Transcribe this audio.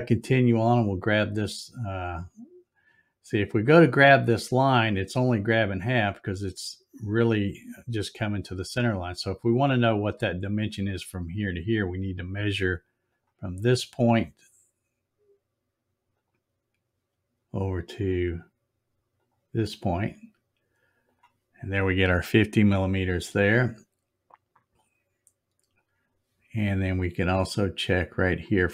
Continue on and we'll grab this. See, if we go to grab this line, it's only grabbing half because it's really just coming to the center line. So if we want to know what that dimension is from here to here, we need to measure from this point over to this point. And there we get our 50 millimeters there. And then we can also check right here